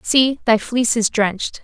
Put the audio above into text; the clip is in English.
See, thy fleece is drenched.